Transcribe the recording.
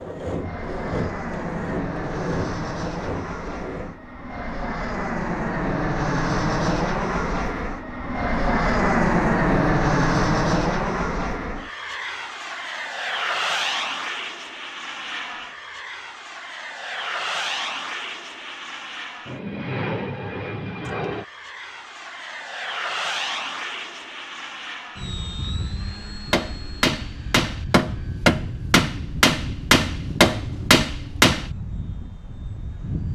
(no speech)